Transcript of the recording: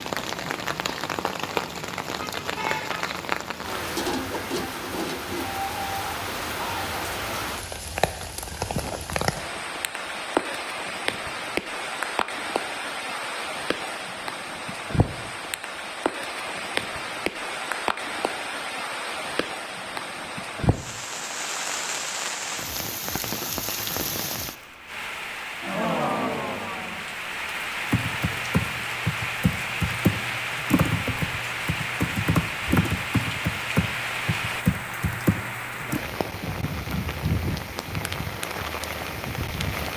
(no speech)